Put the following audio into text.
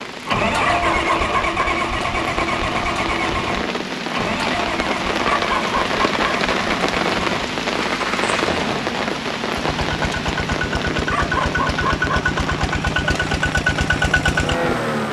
(no speech)